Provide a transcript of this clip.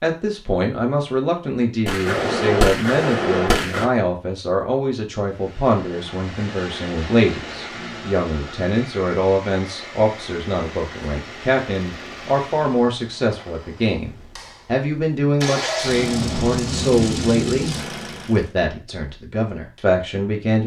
At this point, I must reluctantly deviate to say that men of rank in high office are always a trifle ponderous when conversing with ladies. Young lieutenants, or at all events, officers not above the rank of captain, are far more successful at the game. Have you been doing much trade in departed souls lately? With that, he turned to the governor. Faction began